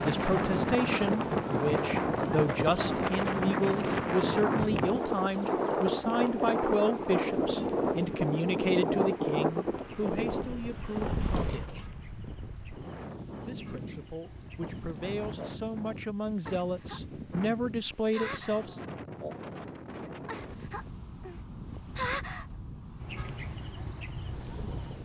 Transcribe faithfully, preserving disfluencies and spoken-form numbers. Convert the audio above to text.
His protestation, which, though just and legal, was certainly ill timed, was signed by twelve bishops, and communicated to the king, who hastily approved of it. This principle, which prevails so much among zealots, never displayed itself.